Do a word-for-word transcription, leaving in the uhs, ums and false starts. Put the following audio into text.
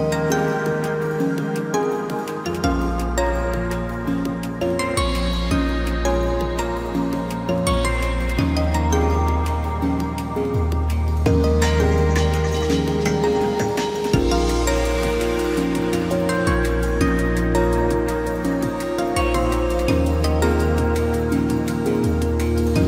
(no speech)